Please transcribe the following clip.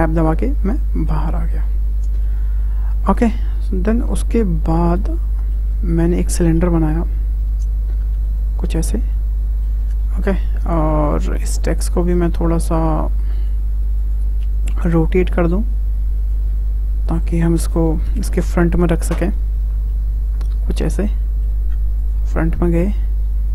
Tab दबा के मैं बाहर आ गया। ओके, देन उसके बाद मैंने एक सिलेंडर बनाया कुछ ऐसे। ओके, और इस टेक्स्ट को भी मैं थोड़ा सा रोटेट कर दूं ताकि हम इसको इसके फ्रंट में रख सकें। कुछ ऐसे फ्रंट में गए,